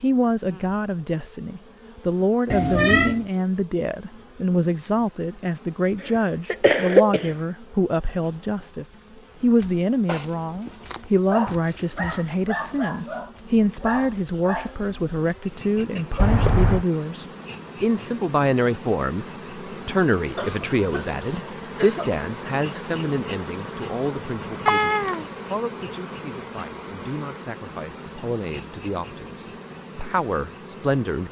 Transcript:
He was a God of destiny, the Lord of the living and the dead, and was exalted as the great judge, the lawgiver who upheld justice. He was the enemy of wrong. He loved righteousness and hated sin. He inspired his worshippers with rectitude and punished evildoers. In simple binary form, ternary if a trio is added, this dance has feminine endings to all the principal cadences. Follow Kleczynski's advice and do not sacrifice the polonaise to the octaves. Power, splendor, and